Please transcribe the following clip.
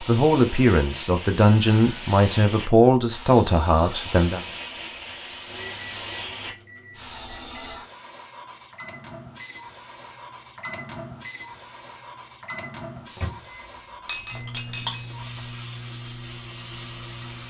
The whole appearance of the dungeon might have appalled a stouter heart than that.